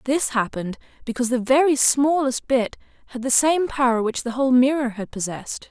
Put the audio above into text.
This happened because the very smallest bit had the same power which the whole mirror had possessed.